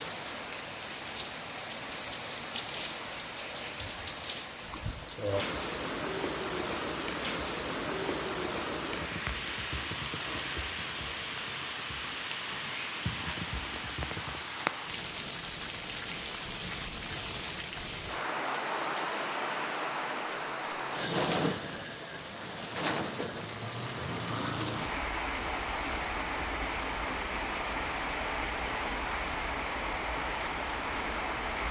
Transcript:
Ja.